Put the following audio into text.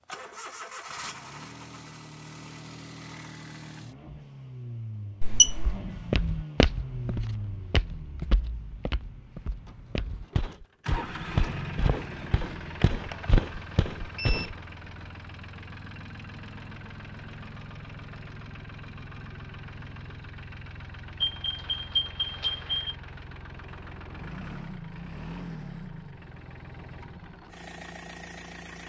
(no speech)